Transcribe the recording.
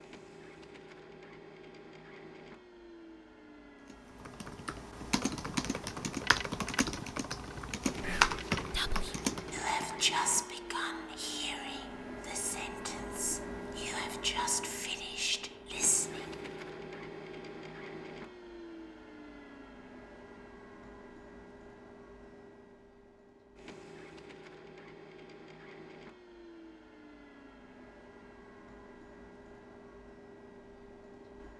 Just begun hearing the sentence. You have just finished listening.